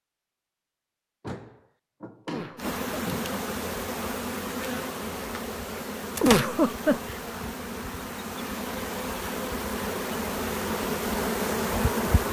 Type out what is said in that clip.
(no speech)